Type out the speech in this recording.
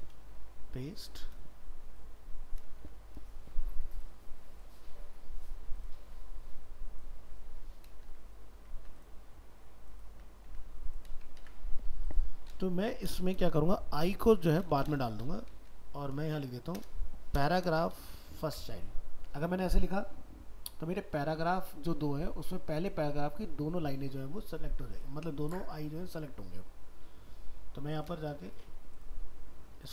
paste, तो मैं इसमें क्या करूँगा, आई को जो है बाद में डाल दूंगा और मैं यहाँ लिख देता हूँ पैराग्राफ फर्स्ट चाइल्ड। अगर मैंने ऐसे लिखा तो मेरे पैराग्राफ जो 2 है उसमें पहले पैराग्राफ की दोनों लाइनें जो है वो सेलेक्ट हो जाएगी, मतलब दोनों आई जो है सेलेक्ट होंगे। तो मैं यहाँ पर जाके